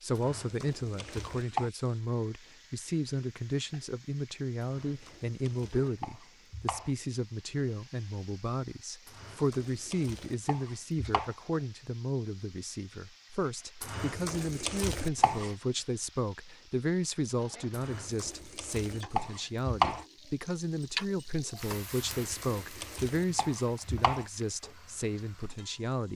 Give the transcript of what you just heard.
So also the intellect, according to its own mode, receives under conditions of immateriality and immobility the species of material and mobile bodies. For the received is in the receiver according to the mode of the receiver. First, because in the material principle of which they spoke, the various results do not exist save in potentiality. Because in the material principle of which they spoke, the various results do not exist save in potentiality.